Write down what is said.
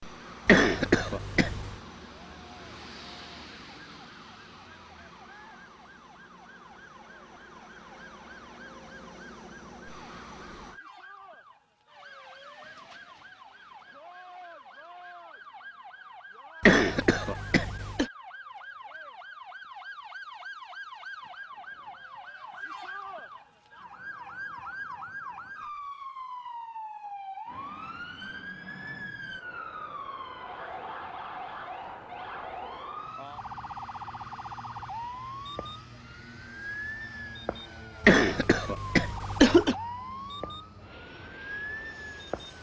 (no speech)